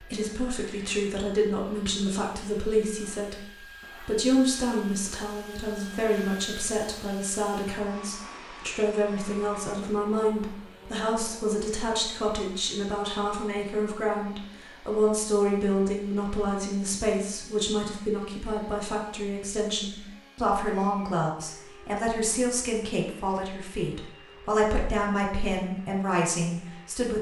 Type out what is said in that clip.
"It is perfectly true that I did not mention the fact to the police," he said. "But you understand, Miss Talley, that I was very much upset by the sad occurrence, which drove everything else out of my mind. The house was a detached cottage in about half an acre of ground, a one-story building monopolizing the space which might have been occupied by factory extension." Off her long gloves and let her sealskin cape fall at her feet, while I put down my pen and, rising, stood with